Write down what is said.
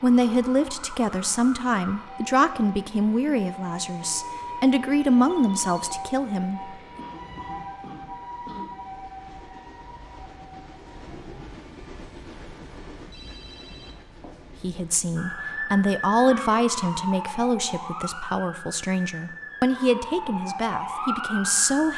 When they had lived together some time, the Draken became weary of Lazarus and agreed among themselves to kill him. He had seen, and they all advised him to make fellowship with this powerful stranger. When he had taken his bath, he became so